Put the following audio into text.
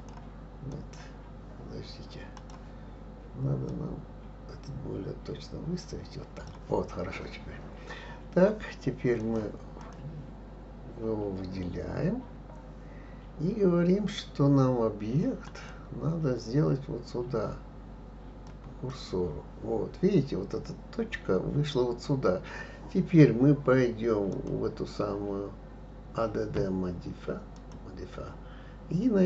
Вот. Подождите. Надо нам это более точно выставить. Вот так. Вот, хорошо теперь. Так, теперь мы его выделяем. И говорим, что нам объект надо сделать вот сюда. По курсору. Вот. Видите, вот эта точка вышла вот сюда. Теперь мы пойдем в эту самую add modify и